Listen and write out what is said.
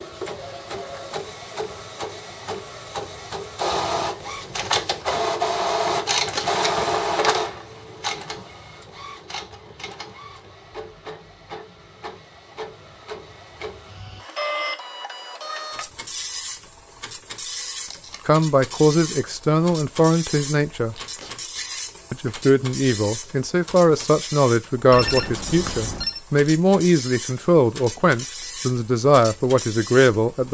Come by causes external and foreign to his nature, knowledge of good and evil, in so far as such knowledge regards what is future, may be more easily controlled or quenched than the desire for what is agreeable at